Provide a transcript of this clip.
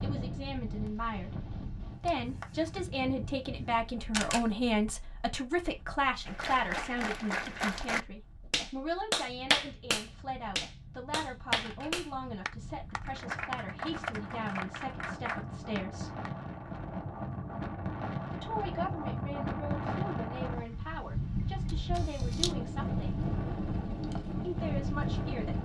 it was examined and admired. Then, just as Anne had taken it back into her own hands, a terrific clash and clatter sounded from the kitchen pantry. Marilla, Diana, and Anne fled out, the latter pausing only long enough to set the precious platter hastily down on the second step of the stairs. The Tory government ran the road through when they were in power, just to show they were doing something. I think there is much fear that